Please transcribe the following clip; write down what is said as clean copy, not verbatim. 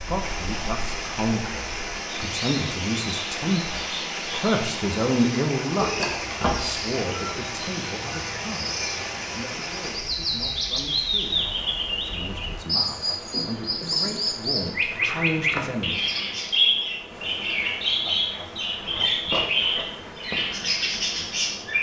Godfrey thus conquered, pretended to lose his temper, cursed his own ill luck, and swore that the table had come, and that the words did not run true, changed his mouth, and with great warmth challenged his enemy.